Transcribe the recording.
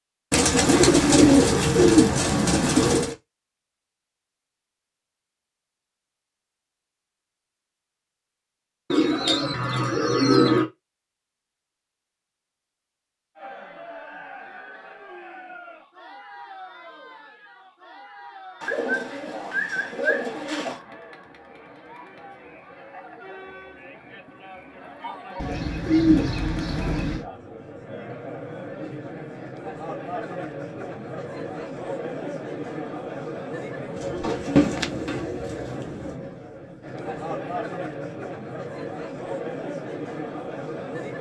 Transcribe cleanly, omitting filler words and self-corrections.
(no speech)